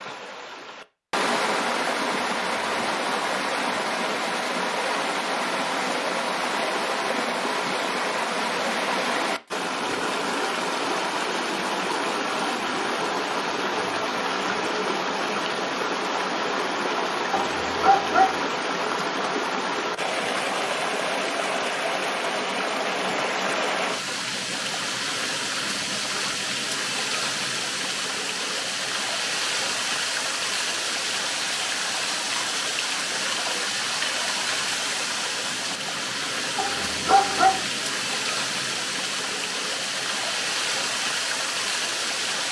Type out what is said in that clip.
(no speech)